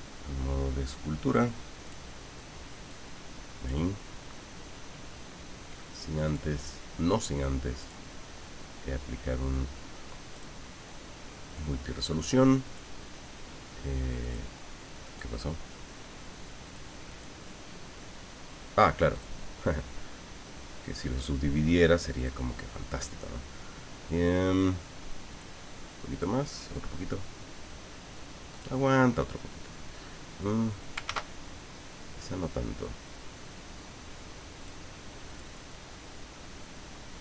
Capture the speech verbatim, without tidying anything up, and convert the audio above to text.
modo de escultura. ¿Ven? Sin antes, no sin antes de aplicar un multiresolución. Eh, ¿Qué pasó? Ah, claro. Que si lo subdividiera sería como que fantástico, ¿no? Bien. Un poquito más, otro poquito. Aguanta otro poquito. Mm. Quizá no tanto.